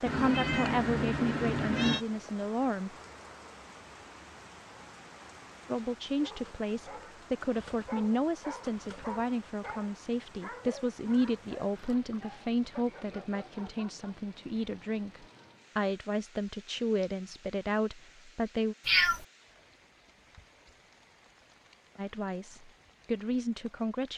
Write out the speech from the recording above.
The conduct, however, gave me great uneasiness and alarm. Global change took place. They could afford me no assistance in providing for our common safety. This was immediately opened in the faint hope that it might contain something to eat or drink. I advised them to chew it and spit it out, but they advice. Good reason to congratulate